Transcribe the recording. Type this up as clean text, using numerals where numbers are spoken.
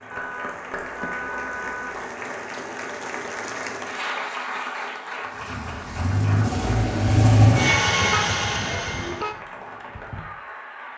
(no speech)